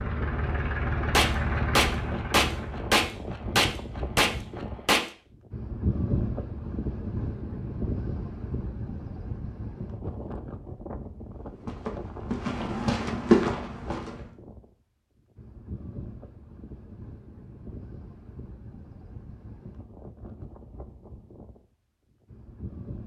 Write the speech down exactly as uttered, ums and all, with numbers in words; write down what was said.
(no speech)